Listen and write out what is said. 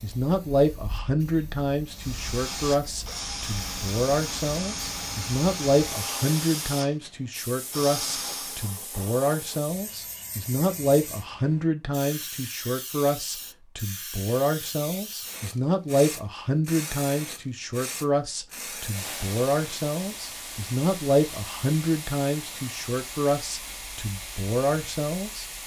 Is not life 100 times too short for us to bore ourselves? Is not life 100 times too short for us to bore ourselves? Is not life 100 times too short for us to bore ourselves? Is not life 100 times too short for us to bore ourselves? Is not life 100 times too short for us to bore ourselves?